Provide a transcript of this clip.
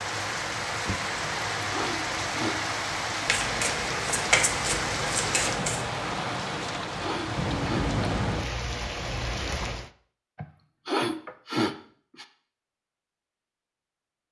(no speech)